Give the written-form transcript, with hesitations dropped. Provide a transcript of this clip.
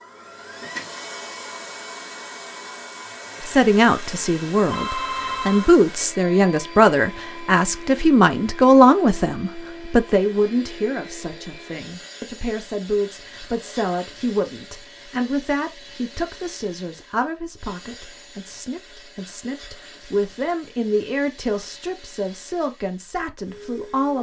setting out to see the world, and Boots, their youngest brother, asked if he mightn't go along with them, but they wouldn't hear of such a thing. Such a pair, said Boots, but sell it he wouldn't, and with that he took the scissors out of his pocket and snipped with them in the air till strips of silk and satin flew all